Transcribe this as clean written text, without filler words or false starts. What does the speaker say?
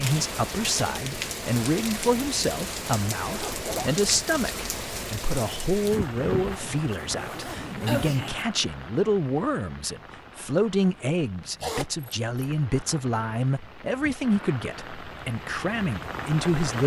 his upper side and rigged for himself a mouth and a stomach, and put a whole row of feelers out, and began catching little worms and floating eggs, and bits of jelly and bits of lime, everything he could get, and cramming them into his little